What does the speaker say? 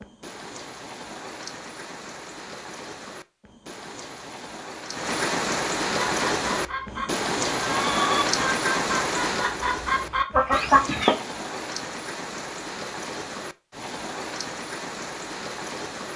(no speech)